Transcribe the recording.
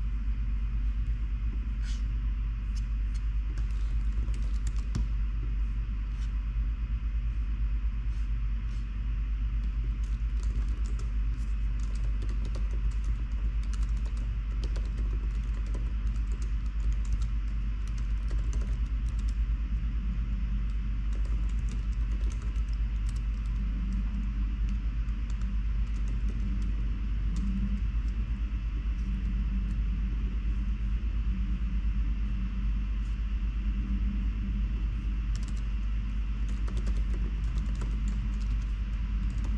(no speech)